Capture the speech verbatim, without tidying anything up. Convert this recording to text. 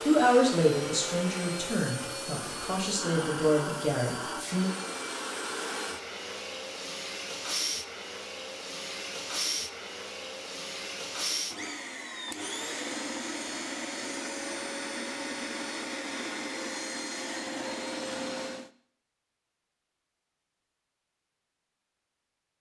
Two hours later, the stranger returned, knocked cautiously at the door of the garret.